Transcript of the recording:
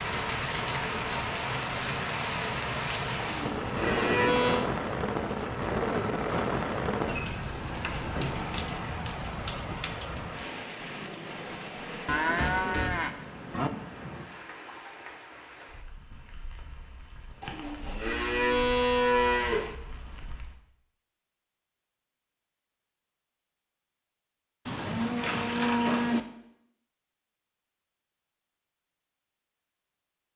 (no speech)